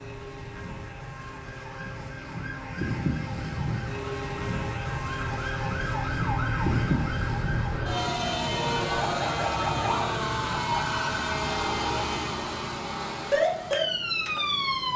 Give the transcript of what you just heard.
(no speech)